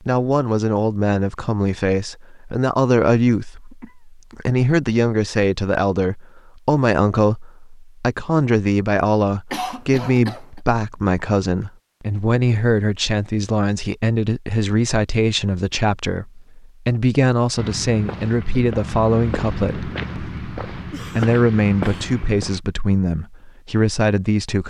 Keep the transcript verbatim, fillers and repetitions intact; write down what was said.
Now one was an old man of comely face, and the other a youth. And he heard the younger say to the elder, O my uncle, I conjure thee by Allah, give me back my cousin. And when he heard her chant these lines, he ended his recitation of the chapter, and began also to sing, and repeated the following couplet. And there remained but two paces between them. He recited these two